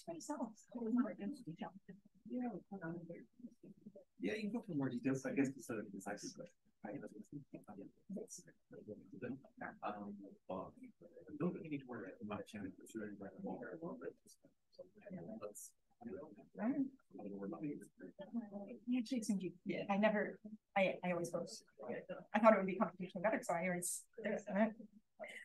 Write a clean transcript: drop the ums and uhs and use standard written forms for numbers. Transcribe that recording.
Yeah, you can go for more details, I guess, instead of the size. Don't really need to worry about much. I always go. I thought it would be computationally better, so I always.